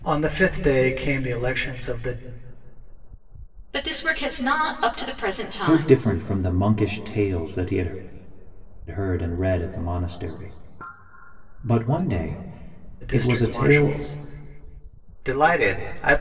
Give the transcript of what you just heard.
On the 5th day came the elections of the... But this work has not, up to the present time... So different from the monkish tales that he had heard and read at the monastery. But one day, it was a tale... Delighted.